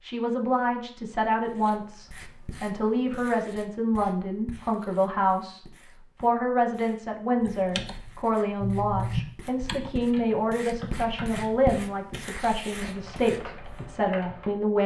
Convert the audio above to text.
she was obliged to set out at once, and to leave her residence in London, Hunkerville House, for her residence at Windsor, Corleone Lodge. Hence the king may order the suppression of a limb like the suppression of a state, etc. In the way